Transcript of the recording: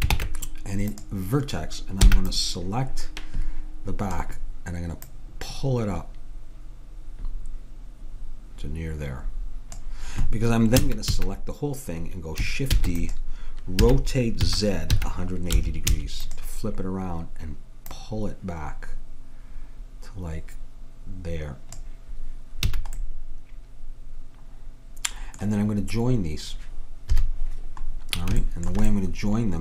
and in vertex, and I'm going to select the back and I'm going to pull it up to near there, because I'm then going to select the whole thing and go Shift D, rotate Z 180 degrees to flip it around and pull it back to like there. And then I'm going to join these. All right, and the way I'm going to join them